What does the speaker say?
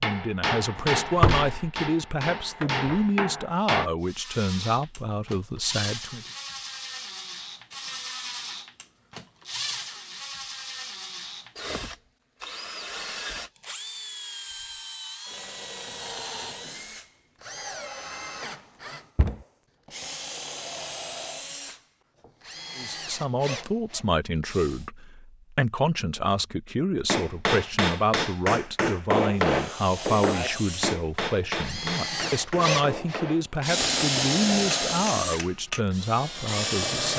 When dinner has oppress'd one, I think it is perhaps the gloomiest hour Which turns up out of the sad 20. Some odd thoughts might intrude, and conscience ask a curious sort of question About the right divine, how far we should sell flesh and blood. Best one, I think it is perhaps the gloomiest hour Which turns up out of the